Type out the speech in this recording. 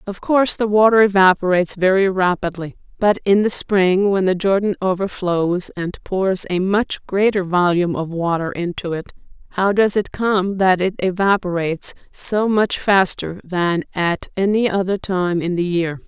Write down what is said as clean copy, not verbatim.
Of course, the water evaporates very rapidly, but in the spring, when the Jordan overflows and pours a much greater volume of water into it, how does it come that it evaporates so much faster than at any other time in the year?